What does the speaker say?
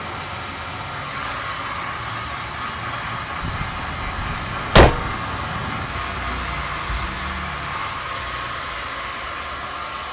(no speech)